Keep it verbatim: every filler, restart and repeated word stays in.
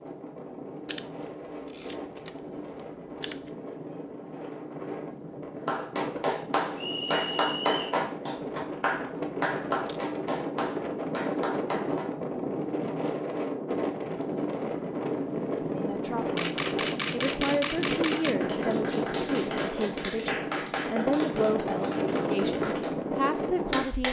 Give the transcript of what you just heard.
In Metropolis, it required thirteen years to demonstrate the truth of the king's prediction, and then the blow fell on the occasion. Half the quantity